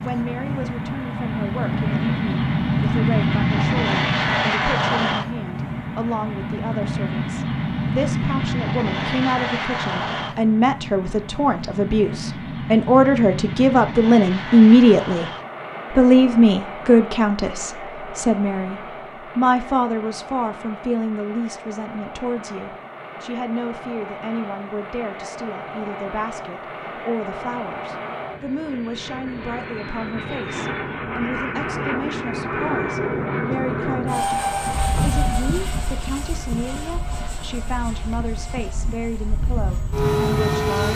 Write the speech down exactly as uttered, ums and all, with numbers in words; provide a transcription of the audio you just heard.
When Mary was returning from her work in the evening, with the rake on her shoulder and the pitcher in her hand, along with the other servants, this passionate woman came out of the kitchen and met her with a torrent of abuse, and ordered her to give up the linen immediately. "Believe me, good Countess," said Mary, "my father was far from feeling the least resentment towards you. She had no fear that anyone would dare to steal either the basket or the flowers. The moon was shining brightly upon her face, and with an exclamation of surprise, Mary cried out, 'Is it you, the Countess Amelia?' She found her mother's face buried in the pillow, on which